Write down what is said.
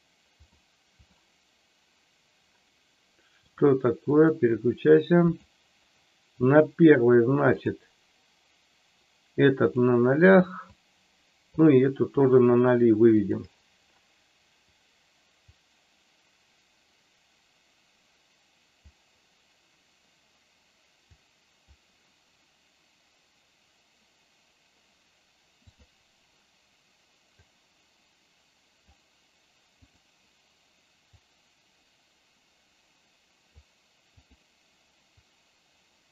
Что такое? Переключайся. На первый, значит, этот на нолях. Ну и эту тоже на ноли выведем.